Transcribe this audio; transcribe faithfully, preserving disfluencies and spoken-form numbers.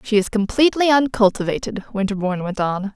She is completely uncultivated, Winterbourne went on.